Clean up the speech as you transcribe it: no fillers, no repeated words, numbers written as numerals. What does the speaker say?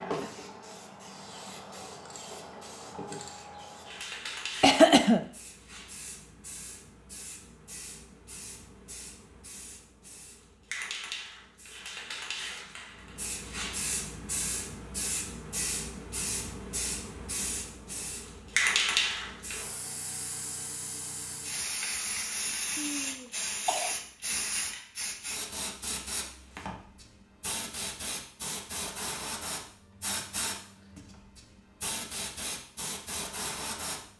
(no speech)